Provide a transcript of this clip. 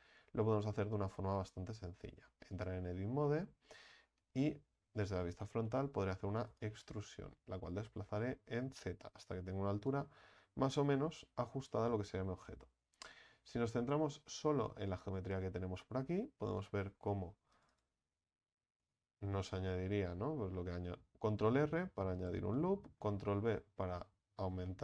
lo podemos hacer de una forma bastante sencilla. Entrar en Edit Mode y desde la vista frontal podré hacer una extrusión, la cual desplazaré en Z hasta que tenga una altura más o menos ajustada a lo que sería mi objeto. Si nos centramos solo en la geometría que tenemos por aquí, podemos ver cómo nos añadiría, ¿no? Pues lo que Control R para añadir un loop, Control V para aumentar